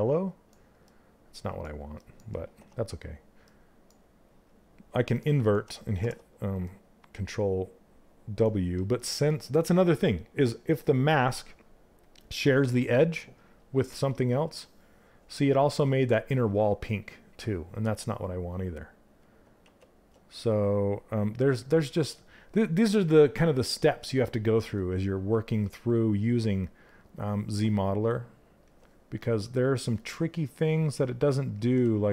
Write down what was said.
Hello? That's not what I want, but that's okay. I can invert and hit Control W, but since that's another thing, is if the mask shares the edge with something else, see, it also made that inner wall pink too, and that's not what I want either. So there's just these are the kind of the steps you have to go through as you're working through using ZModeler, because there are some tricky things that it doesn't do, like